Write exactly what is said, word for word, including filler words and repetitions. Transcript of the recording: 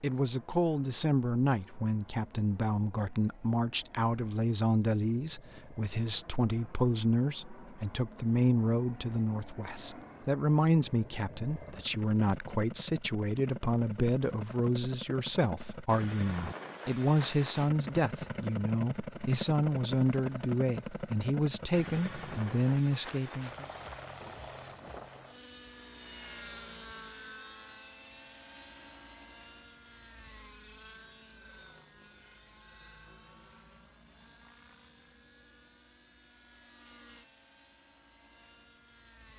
It was a cold December night when Captain Baumgarten marched out of Les Andelys with his twenty Poseners and took the main road to the northwest. "That reminds me, captain, that you are not quite situated upon a bed of roses yourself, are you now? It was his son's death, you know. His son was under Douai, and he was taken, and then in escaping..."